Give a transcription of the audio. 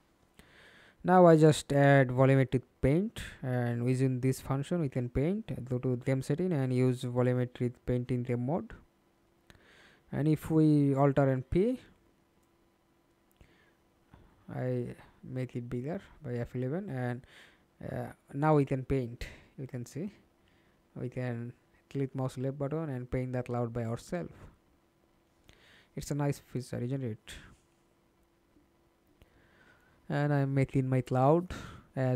Now I just add volumetric paint, and using this function we can paint. Go to game setting and use volumetric paint in game mode, and if we alter and P, I make it bigger by F11, and now we can paint. You can see we can click mouse left button and paint the cloud by ourselves. It's a nice feature, isn't it? And I'm making my cloud as